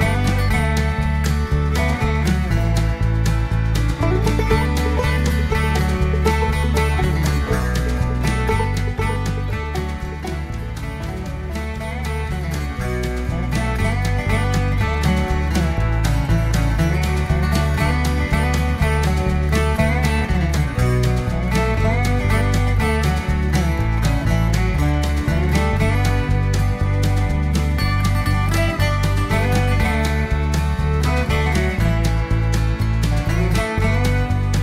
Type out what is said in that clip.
(no speech)